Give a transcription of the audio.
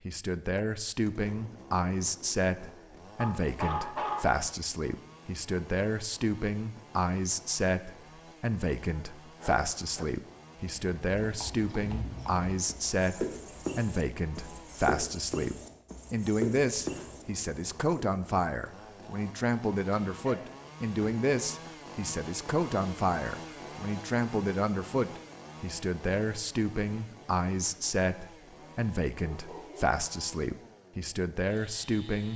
He stood there, stooping, eyes set and vacant, fast asleep. He stood there, stooping, eyes set and vacant, fast asleep. He stood there, stooping, eyes set and vacant, fast asleep. In doing this, he set his coat on fire. When he trampled it underfoot, in doing this, he set his coat on fire. When he trampled it underfoot, he stood there, stooping, eyes set and vacant, fast asleep. He stood there, stooping,